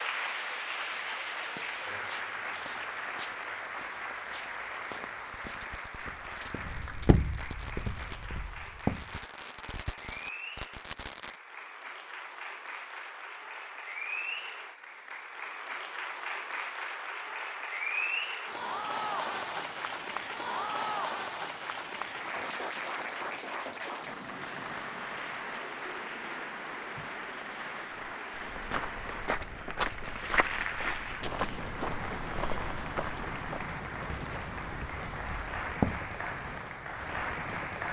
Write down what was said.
(no speech)